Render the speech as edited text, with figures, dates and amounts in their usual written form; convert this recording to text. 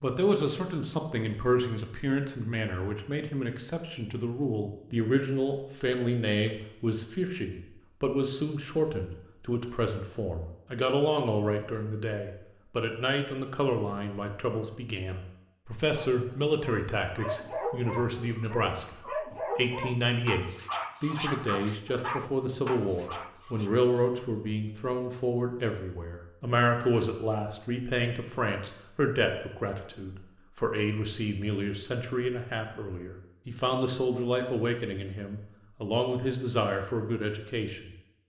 But there was a certain something in Pershing's appearance and manner which made him an exception to the rule. The original family name was Pfirsching, but was soon shortened to its present form. I got along all right during the day, but at night on the color line my troubles began. Professor, Military Tactics, University of Nebraska, 1898. These were the days just before the Civil War, when railroads were being thrown forward everywhere. America was at last repaying to France her debt of gratitude for aid received nearly a century and a half earlier. He found the soldier life awakening in him, along with his desire for a good education.